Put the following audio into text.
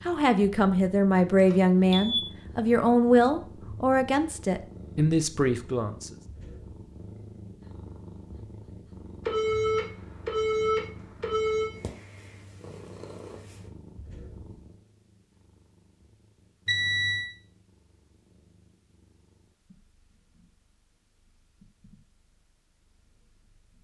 How have you come hither, my brave young man? Of your own will, or against it? In these brief glances.